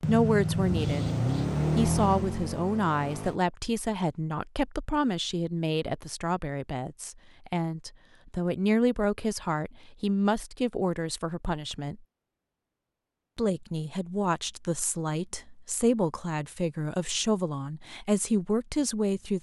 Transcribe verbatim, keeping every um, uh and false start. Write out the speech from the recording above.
No words were needed. He saw with his own eyes that Laptisa had not kept the promise she had made at the strawberry beds, and, though it nearly broke his heart, he must give orders for her punishment. Blakeney had watched the slight, sable-clad figure of Chauvelin as he worked his way through